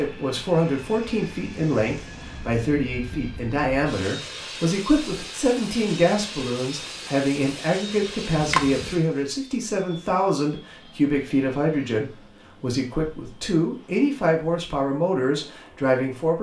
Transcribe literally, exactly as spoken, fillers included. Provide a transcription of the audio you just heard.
was four hundred fourteen feet in length by thirty-eight feet in diameter, was equipped with seventeen gas balloons having an aggregate capacity of three hundred sixty-seven thousand cubic feet of hydrogen, was equipped with two eighty-five horsepower motors driving four